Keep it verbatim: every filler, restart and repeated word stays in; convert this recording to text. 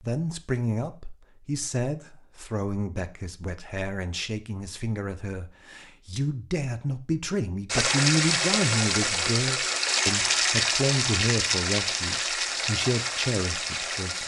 Then, springing up, he said, throwing back his wet hair and shaking his finger at her, "You dared not betray me, but you nearly drowned me, this girl." And had flown to her for refuge, and she had cherished it for